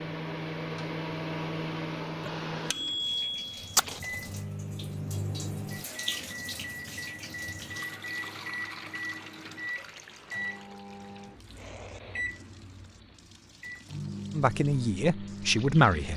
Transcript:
Back in a year, she would marry him.